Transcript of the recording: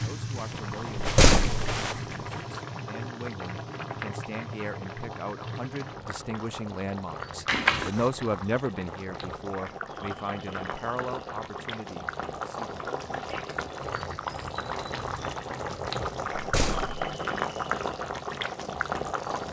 Those who are familiar with land winging can stand here and pick out 100 distinguishing landmarks, and those who have never been here before may find an unparalleled opportunity to see the whole country.